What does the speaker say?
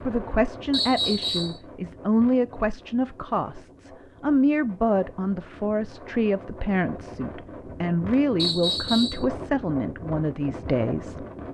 For the question at issue is only a question of costs, a mere bud on the forest tree of the parent suit, and really will come to a settlement one of these days.